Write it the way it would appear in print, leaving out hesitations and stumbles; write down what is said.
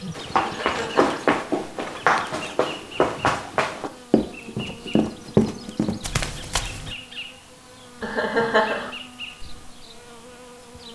(no speech)